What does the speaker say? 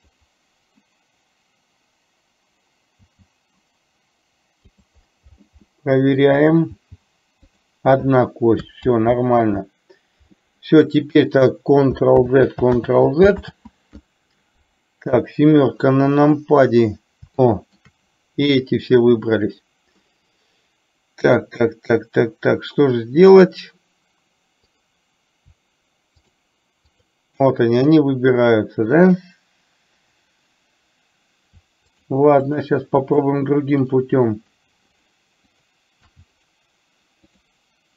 Проверяем. Одна кость. Все нормально. Все, теперь так, Ctrl-Z, Ctrl-Z. Так, семерка на нампаде. О, и эти все выбрались. Так. Что же сделать? Вот они выбираются, да? Ладно, сейчас попробуем другим путем.